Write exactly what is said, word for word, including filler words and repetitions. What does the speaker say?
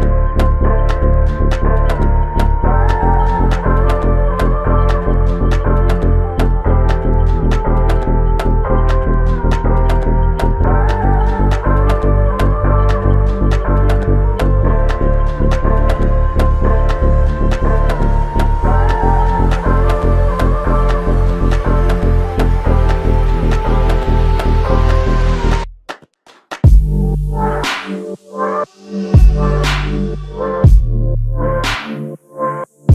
(no speech)